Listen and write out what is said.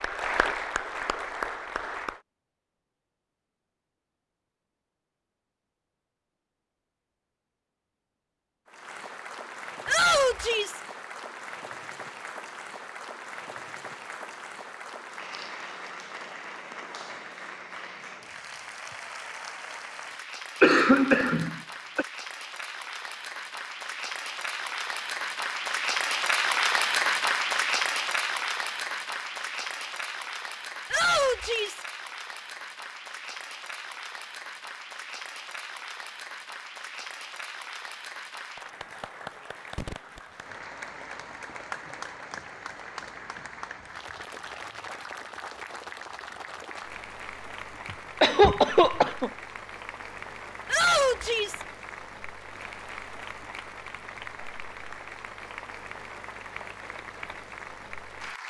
Oh, jeez! Oh, jeez! Oh, jeez!